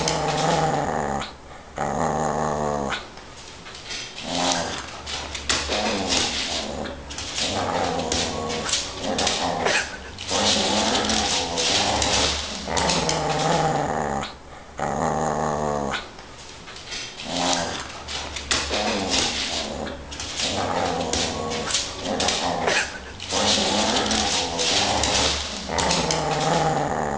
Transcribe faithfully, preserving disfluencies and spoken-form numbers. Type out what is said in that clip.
(no speech)